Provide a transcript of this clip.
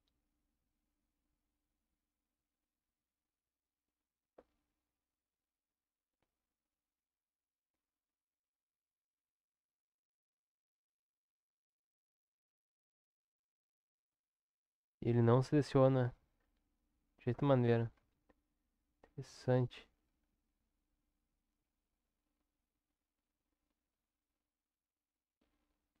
Ele não seleciona de jeito maneira. Interessante.